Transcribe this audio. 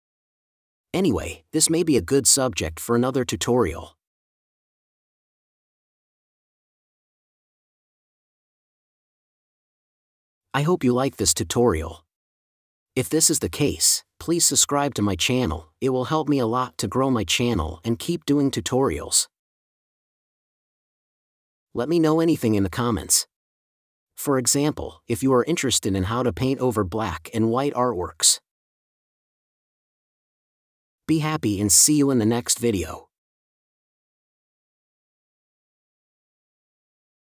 Anyway, this may be a good subject for another tutorial. I hope you like this tutorial. If this is the case, please subscribe to my channel. It will help me a lot to grow my channel and keep doing tutorials. Let me know anything in the comments. For example, if you are interested in how to paint over black and white artworks. Be happy and see you in the next video.